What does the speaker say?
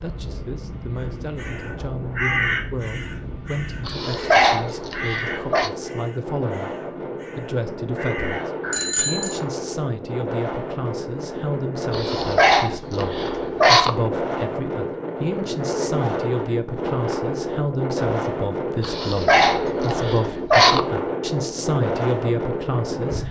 Duchesses, the most elegant and charming women in the world, went into ecstasies over couplets like the following, addressed to the federals. The ancient society of the upper classes held themselves above this law, as above every other. The ancient society of the upper classes held themselves above this law, as above every other. The ancient society of the upper classes